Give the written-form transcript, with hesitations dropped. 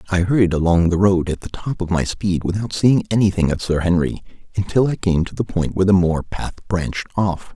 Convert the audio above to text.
I hurried along the road at the top of my speed without seeing anything of Sir Henry, until I came to the point where the moor path branched off.